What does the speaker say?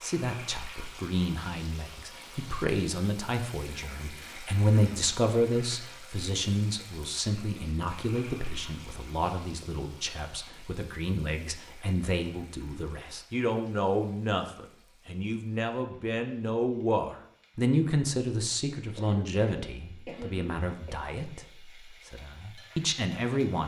See that chap with green hind legs? He preys on the typhoid germ, and when they discover this, physicians will simply inoculate the patient with a lot of these little chaps with the green legs, and they will do the rest. You don't know nothing, and you've never been nowhere. Then you consider the secret of longevity to be a matter of diet? Said I. Each and every one